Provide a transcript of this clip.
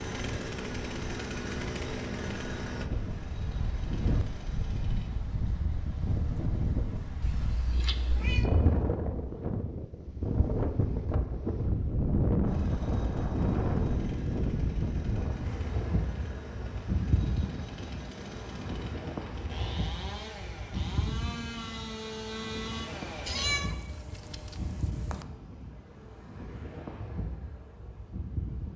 (no speech)